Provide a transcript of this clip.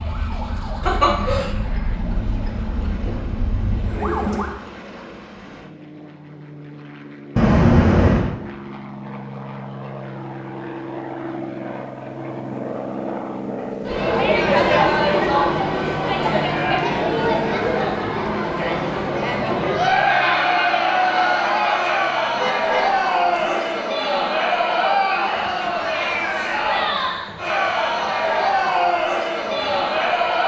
(no speech)